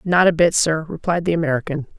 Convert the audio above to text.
"Not a bit, sir," replied the American.